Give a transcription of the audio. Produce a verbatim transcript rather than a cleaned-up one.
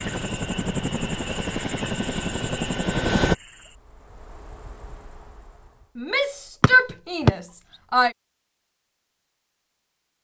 Mister Penis, I